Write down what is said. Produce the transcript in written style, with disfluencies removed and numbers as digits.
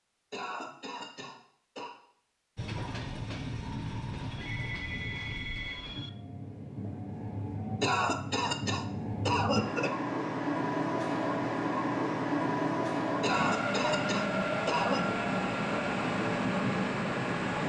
(no speech)